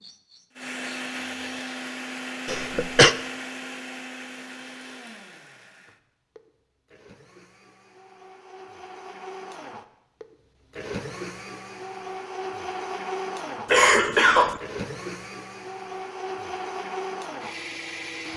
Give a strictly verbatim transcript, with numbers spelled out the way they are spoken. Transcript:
(no speech)